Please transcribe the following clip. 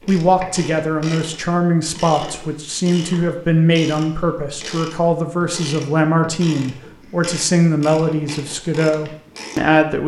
We walked together on those charming spots which seemed to have been made on purpose to recall the verses of Lamartine or to sing the melodies of Scudo. Add that